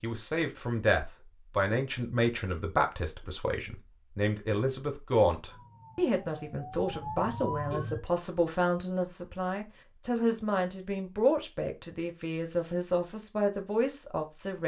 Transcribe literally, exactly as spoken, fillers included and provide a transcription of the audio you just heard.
He was saved from death by an ancient matron of the Baptist persuasion named Elizabeth Gaunt. He had not even thought of Butterwell as a possible fountain of supply till his mind had been brought back to the affairs of his office by the voice of Sir